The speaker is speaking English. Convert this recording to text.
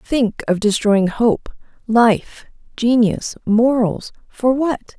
Think of destroying hope, life, genius, morals. For what?